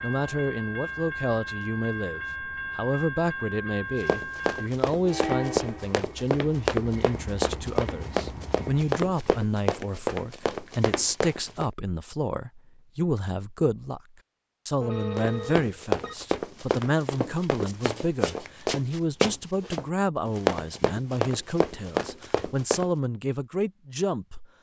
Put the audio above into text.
No matter in what locality you may live, however backward it may be, you can always find something of genuine human interest to others. When you drop a knife or fork and it sticks up in the floor, you will have good luck. Solomon ran very fast, but the man from Cumberland was bigger, and he was just about to grab our wise man by his coat tails when Solomon gave a great jump